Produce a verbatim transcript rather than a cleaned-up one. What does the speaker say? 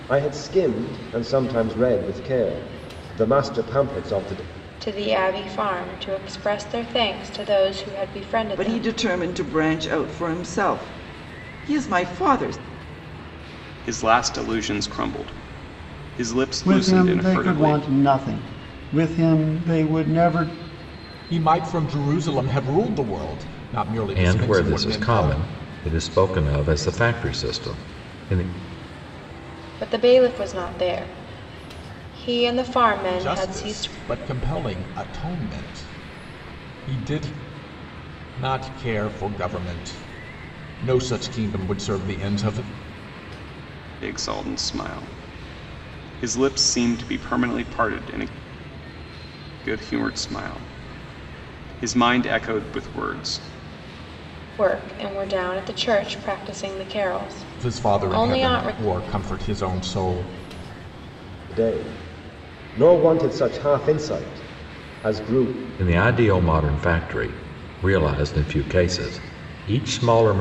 I had skimmed and sometimes read with care the master pamphlets of the day. To the Abbey farm to express their thanks to those who had befriended but them. But he determined to branch out for himself. He is my father's. His last illusions crumbled. His lips With loosened him, they could want nothing. With him, they would never... He might from Jerusalem have ruled the world, not merely... And where this is common, it is spoken of as the factory system. In the... But the bailiff was not there. He and the farm men Justice, had ceased... but compelling atonement. He did not care for government. No such kingdom would serve the ends of it. Big Xaldin smiled. His lips seemed to be permanently parted in a good-humored smile. His mind echoed with words. Work, and we're down at the church practicing the carols. His father in Only heaven, or comfort his own soul. Day, nor wanted such half-insight as grew. In the ideal modern factory, realized in few cases, each smaller